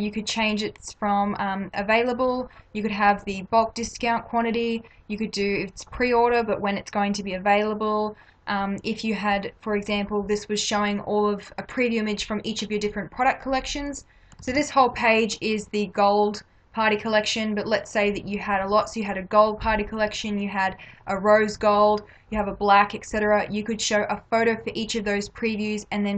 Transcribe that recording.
You could change it from available, you could have the bulk discount quantity, you could do it's pre-order but when it's going to be available. If you had, for example, this was showing all of a preview image from each of your different product collections. So this whole page is the gold party collection, but let's say that you had a lot, so you had a gold party collection, you had a rose gold, you have a black, etc. You could show a photo for each of those previews and then